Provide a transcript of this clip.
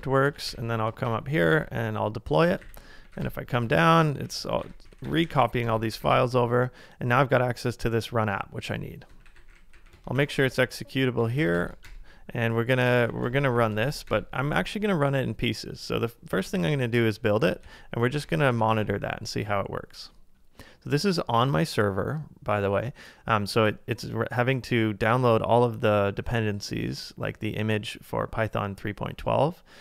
works, and then I'll come up here and I'll deploy it. And if I come down, it's recopying all these files over, and now I've got access to this run app, which I need. I'll make sure it's executable here, and we're gonna run this, but I'm actually gonna run it in pieces. So the first thing I'm gonna do is build it, and we're just gonna monitor that and see how it works. So this is on my server, by the way. So it's having to download all of the dependencies, like the image for Python 3.12,